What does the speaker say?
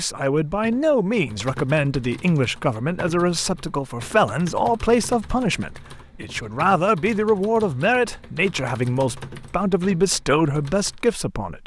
I would by no means recommend to the English government as a receptacle for felons or place of punishment. It should rather be the reward of merit, nature having most bountifully bestowed her best gifts upon it.